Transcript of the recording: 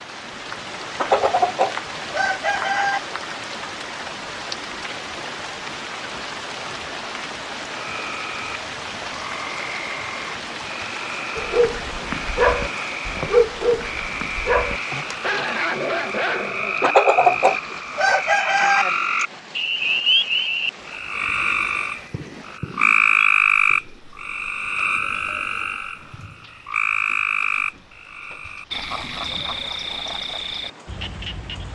(no speech)